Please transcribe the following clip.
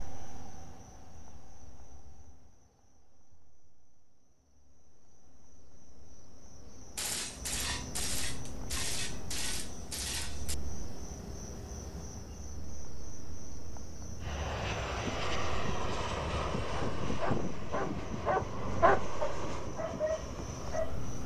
(no speech)